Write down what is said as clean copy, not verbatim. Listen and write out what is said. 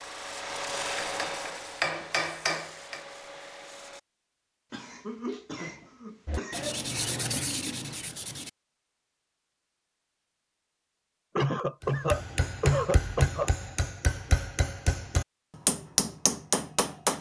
(no speech)